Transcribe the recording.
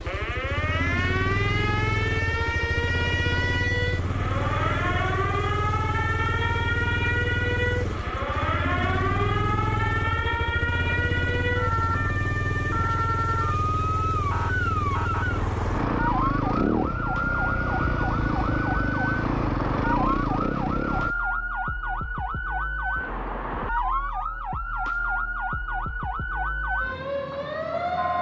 (no speech)